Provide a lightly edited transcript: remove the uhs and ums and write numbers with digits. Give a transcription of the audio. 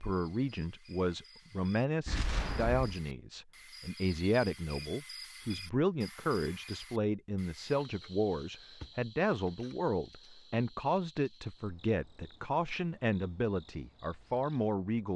emperor regent was Romanus Diogenes, an Asiatic noble whose brilliant courage displayed in the Seljuk Wars had dazzled the world and caused it to forget that caution and ability are far more regal